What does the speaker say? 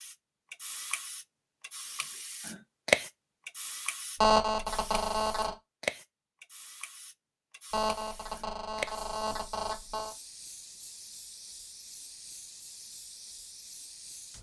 (no speech)